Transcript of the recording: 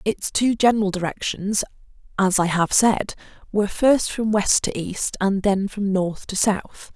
Its two general directions, as I have said, were first from west to east and then from north to south.